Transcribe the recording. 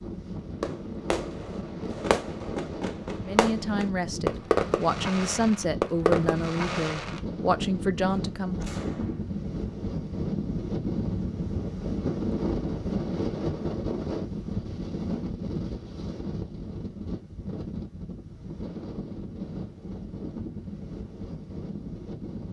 Many a time rested, watching the sunset over Nunnery Hill, watching for John to come.